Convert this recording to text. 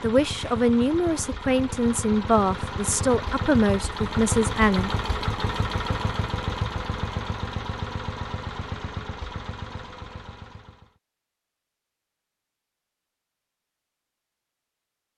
The wish of a numerous acquaintance in Bath is still uppermost with Mrs. Allen.